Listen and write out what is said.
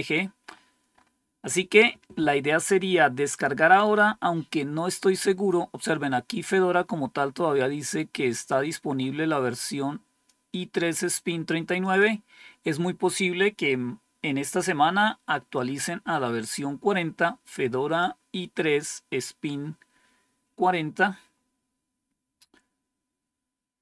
Así que la idea sería descargar ahora, aunque no estoy seguro. Observen, aquí Fedora como tal todavía dice que está disponible la versión i3 Spin 39. Es muy posible que en esta semana actualicen a la versión 40, Fedora i3 Spin 40.